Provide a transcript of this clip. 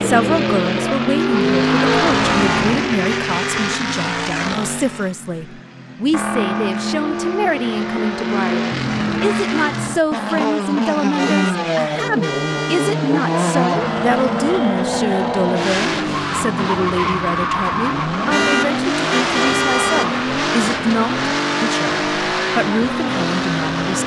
Several girls were waiting here for the coach and they greeted Mary Cox when she jumped down vociferously. We say they have shown temerity in coming to Briarwood. Is it not so, friends and fellow members? Is it not so? That'll do, Monsieur d'Olivet, said the little lady rather tartly. I may venture to introduce myself. Is it not? But Ruth and Helen did not understand.